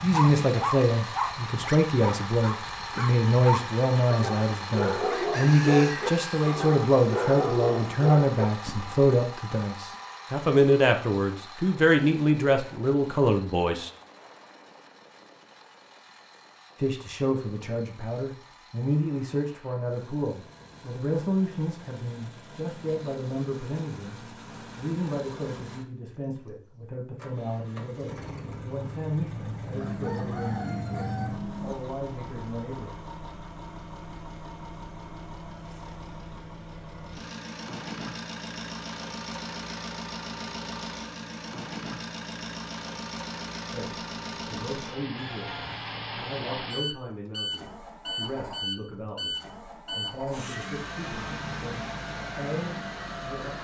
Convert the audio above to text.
Using this like a flail, you could strike the ice a blow that made a noise well nigh as loud as a gun. When you gave just the right sort of blow, the trout below would turn on their backs and float up to the ice. Half a minute afterwards, 2 very neatly dressed little colored boys. Fish to show for the charge of powder, and immediately searched for another pool. But the resolutions have been just read by the member presenting here. Reading by the clerk is usually dispensed with, without the formality of a vote. So when Sam Easton uttered his over in the east, all the wiseacres in the neighborhood. The most unusual. I lost no time in mounting to rest and look about me. And calling to the 6 people, said, "Hey,